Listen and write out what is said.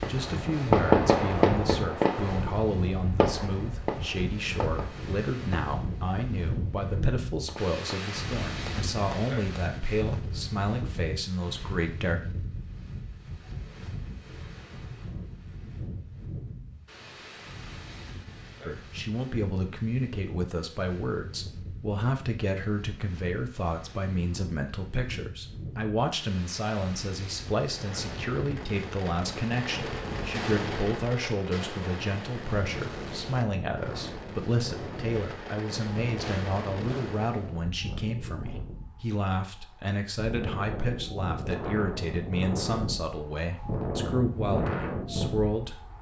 Just a few yards beyond the surf boomed hollowly on the smooth, shady shore, littered now, I knew, by the pitiful spoils of the storm. I saw only that pale, smiling face and those great dark She won't be able to communicate with us by words. We'll have to get her to convey her thoughts by means of mental pictures. I watched him in silence as he spliced and securely taped the last connection. She gripped both our shoulders with a gentle pressure, smiling at us. But listen, Taylor, I was amazed and not a little rattled when she came for me. He laughed, an excited high-pitched laugh that irritated me in some subtle way. Screw Wilder swirled